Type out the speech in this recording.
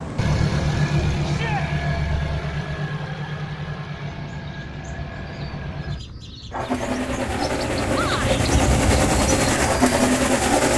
(no speech)